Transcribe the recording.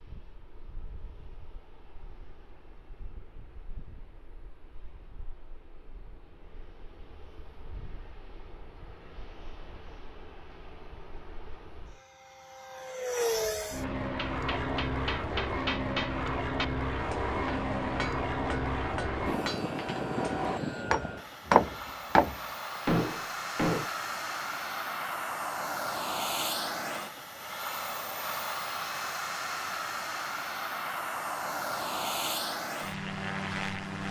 (no speech)